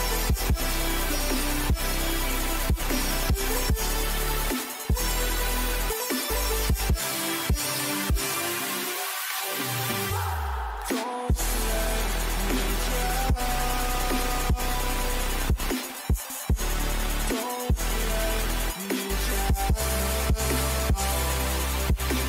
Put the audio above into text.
(no speech)